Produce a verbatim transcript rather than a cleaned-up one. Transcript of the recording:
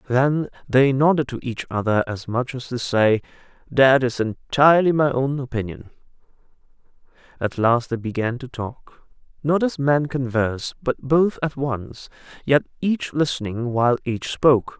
Then they nodded to each other as much as to say, "That is entirely my own opinion." At last they began to talk, not as men converse, but both at once, yet each listening while each spoke.